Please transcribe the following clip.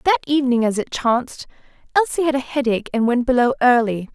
That evening, as it chanced, Elsie had a headache and went below early.